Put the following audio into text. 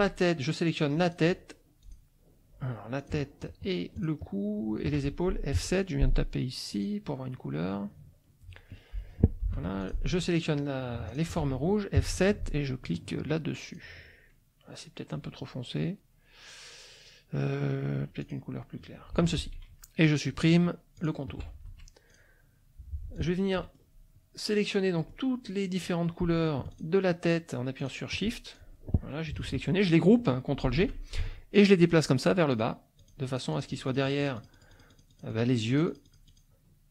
La tête, je sélectionne la tête. Alors la tête et le cou et les épaules, F7, je viens de taper ici pour avoir une couleur. Voilà, je sélectionne les formes rouges, F7, et je clique là-dessus. Ah, c'est peut-être un peu trop foncé. Peut-être une couleur plus claire, comme ceci. Et je supprime le contour. Je vais venir sélectionner donc toutes les différentes couleurs de la tête en appuyant sur Shift. Voilà, j'ai tout sélectionné, je les groupe, hein, CTRL-G. Et je les déplace comme ça vers le bas, de façon à ce qu'ils soient derrière les yeux,